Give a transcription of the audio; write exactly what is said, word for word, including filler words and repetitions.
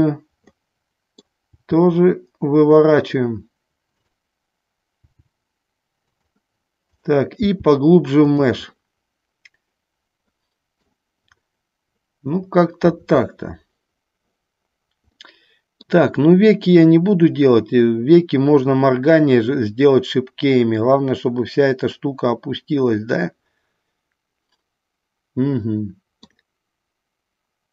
тоже выворачиваем. Так, и поглубже в меш. Ну, как-то так-то. Так, ну веки я не буду делать. Веки можно моргание сделать шипкеями. Главное, чтобы вся эта штука опустилась, да? Угу.